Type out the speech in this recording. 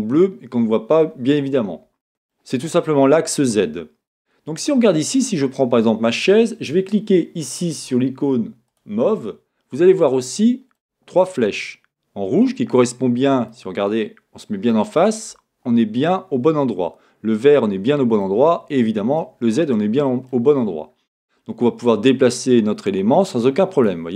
bleu et qu'on ne voit pas bien évidemment. C'est tout simplement l'axe Z. Donc si on regarde ici, si je prends par exemple ma chaise, je vais cliquer ici sur l'icône mauve. Vous allez voir aussi 3 flèches en rouge qui correspondent bien, si vous regardez, on se met bien en face, on est bien au bon endroit. Le vert, on est bien au bon endroit et évidemment le Z, on est bien au bon endroit. Donc on va pouvoir déplacer notre élément sans aucun problème. Voyez.